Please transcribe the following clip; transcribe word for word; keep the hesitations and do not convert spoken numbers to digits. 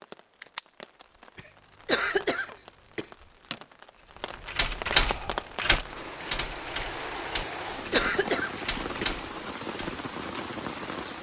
(no speech)